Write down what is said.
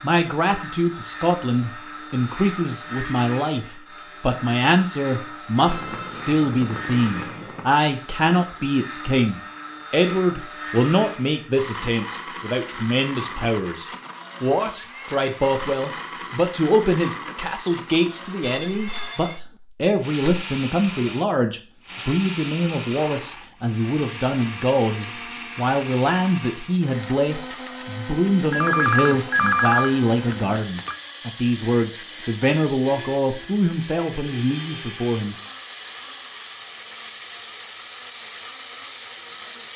My gratitude to Scotland increases with my life, but my answer must still be the same. I cannot be its king. Edward will not make this attempt without tremendous powers. What? Cried Bothwell. But to open his castle gates to the enemy? But every lip in the country at large breathed the name of Wallace as they would have done gods, while the land that he had blessed bloomed on every hill and valley like a garden. At these words, the venerable Loch Awe threw himself on his knees before him.